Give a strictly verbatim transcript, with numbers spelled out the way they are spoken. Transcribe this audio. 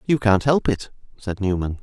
"You can't help it," said Newman.